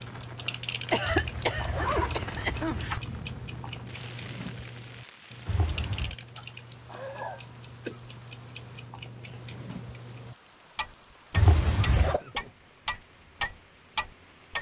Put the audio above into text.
(no speech)